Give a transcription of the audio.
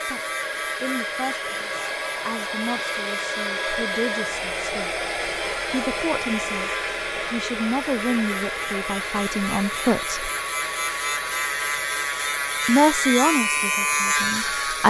But in the first place, as the monster was so prodigiously swift, he bethought himself he should never win the victory by fighting on foot. Mercy on us, little cousin,